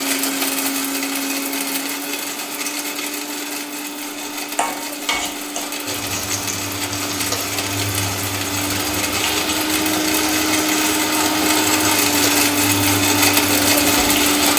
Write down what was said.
(no speech)